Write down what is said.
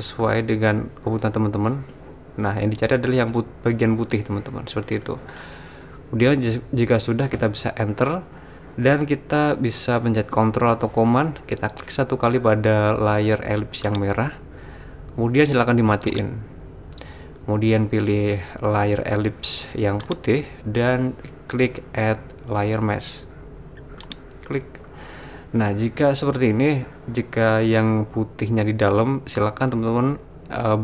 sesuai dengan kebutuhan teman-teman. Nah, yang dicari adalah yang bagian putih teman-teman, seperti itu. Kemudian jika sudah, kita bisa enter dan kita bisa pencet Ctrl atau Command, kita klik 1 kali pada layar elips yang merah, kemudian silahkan dimatiin. Kemudian pilih layar elips yang putih dan klik add layer mesh, klik. Nah, jika seperti ini, jika yang putihnya di dalam, silakan teman-teman